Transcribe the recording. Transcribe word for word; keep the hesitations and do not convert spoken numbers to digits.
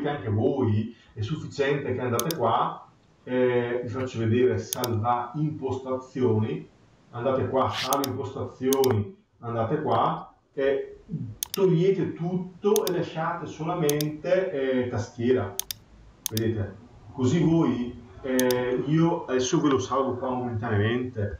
anche voi, è sufficiente che andate qua, eh, vi faccio vedere salva impostazioni, andate qua, salva impostazioni, andate qua e togliete tutto e lasciate solamente eh, tastiera, vedete, così voi, eh, io adesso ve lo salvo qua momentaneamente,